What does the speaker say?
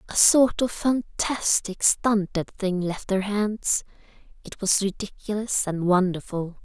A sort of fantastic, stunted thing left their hands. It was ridiculous and wonderful.